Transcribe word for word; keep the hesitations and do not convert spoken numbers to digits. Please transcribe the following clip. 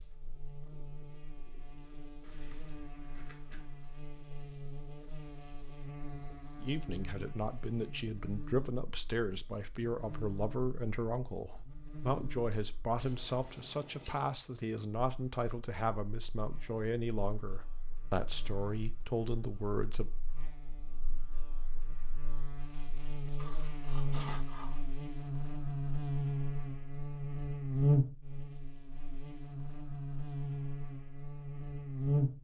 Evening had it not been that she had been driven upstairs by fear of her lover and her uncle. Mountjoy has brought himself to such a pass that he is not entitled to have a Miss Mountjoy any longer. That story, told in the words of